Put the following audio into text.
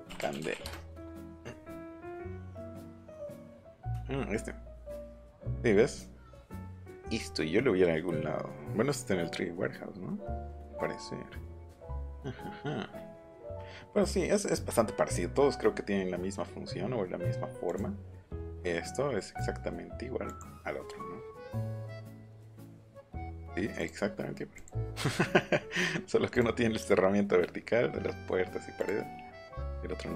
Candela. Este. ¿Sí ves? Esto yo lo vi en algún lado. Bueno, está en el Tree Warehouse, ¿no? Parecer. Bueno, sí, es bastante parecido. Todos creo que tienen la misma función o la misma forma. Esto es exactamente igual al otro, ¿no? Sí, exactamente igual. Solo que uno tiene el cerramiento vertical de las puertas y paredes. El otro no.